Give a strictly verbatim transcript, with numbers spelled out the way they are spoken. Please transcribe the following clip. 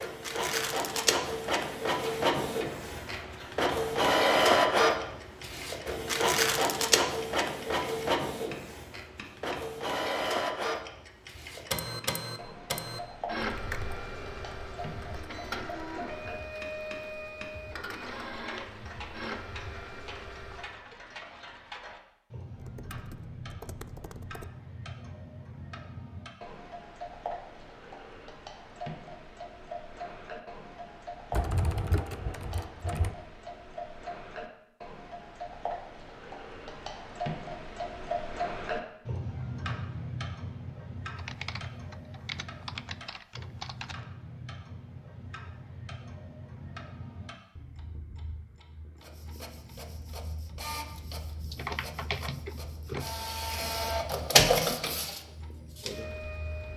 (no speech)